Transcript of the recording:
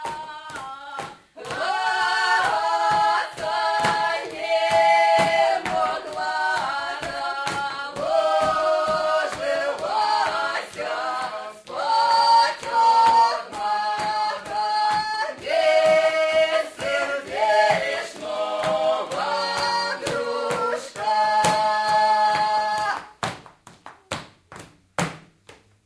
(no speech)